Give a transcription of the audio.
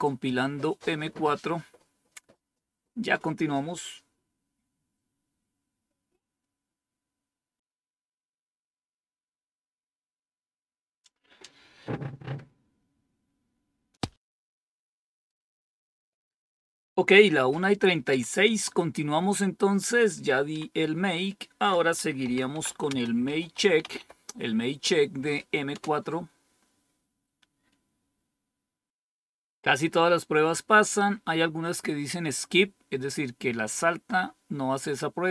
compilando M4. Ya continuamos. Ok, la 1:36, continuamos entonces, ya di el make, ahora seguiríamos con el make check de M4. Casi todas las pruebas pasan, hay algunas que dicen skip, es decir, que la salta, no hace esa prueba.